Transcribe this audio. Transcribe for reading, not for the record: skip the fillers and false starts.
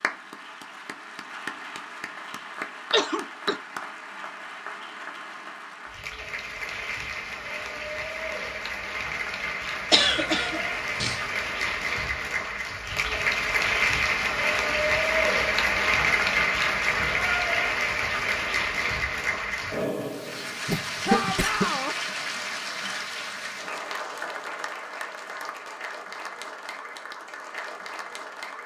(no speech)